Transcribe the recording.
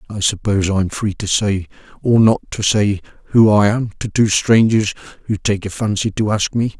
I suppose I'm free to say, or not to say, who I am to two strangers who take a fancy to ask me.